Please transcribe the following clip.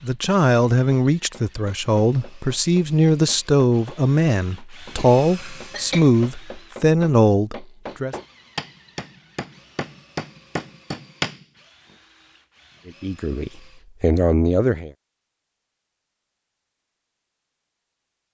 The child, having reached the threshold, perceives near the stove a man, tall, smooth, thin and old, dressed. Eagerly, and on the other hand,